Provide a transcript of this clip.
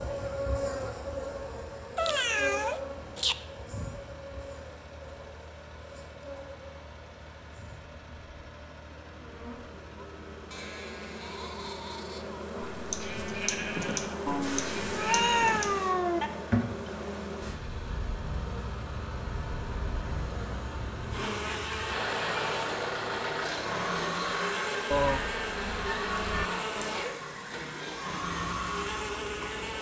Oh,